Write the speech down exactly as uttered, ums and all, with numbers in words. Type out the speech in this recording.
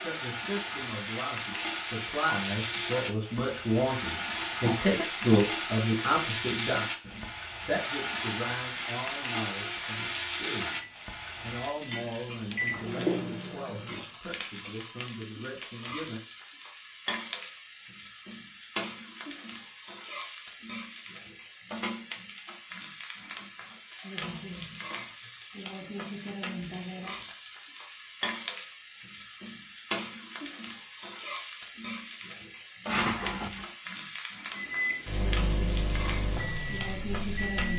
The system of logic supplies what was much wanted, a textbook of the opposite doctrine, that which derives all knowledge from experience, and all moral and intellectual qualities principally from the direction given.